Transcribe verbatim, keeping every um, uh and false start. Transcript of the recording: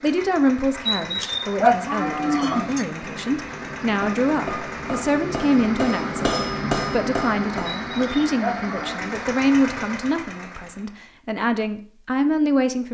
Lady Dalrymple's carriage, for which Miss Elliot was growing very impatient, now drew up. The servant came in to announce it, but declined it all, repeating her conviction that the rain would come to nothing at present, and adding, "I am only waiting for